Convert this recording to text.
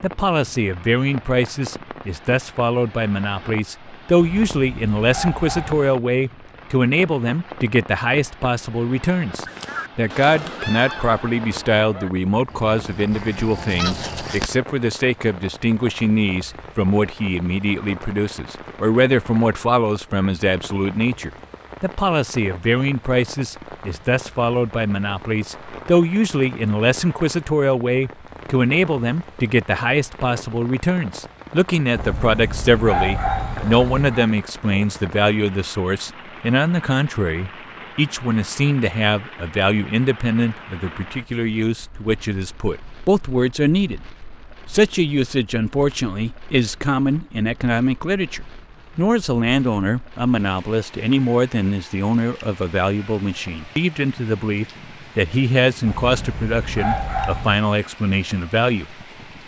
The policy of varying prices is thus followed by monopolies, though usually in a less inquisitorial way, to enable them to get the highest possible returns. That God cannot properly be styled the remote cause of individual things, except for the sake of distinguishing these from what he immediately produces, or rather from what follows from his absolute nature. The policy of varying prices is thus followed by monopolies, though usually in a less inquisitorial way, to enable them to get the highest possible returns. Looking at the products severally, no one of them explains the value of the source, and on the contrary, each one is seen to have a value independent of the particular use to which it is put. Both words are needed. Such a usage, unfortunately, is common in economic literature. Nor is a landowner a monopolist any more than is the owner of a valuable machine, deceived into the belief that he has in cost of production a final explanation of value.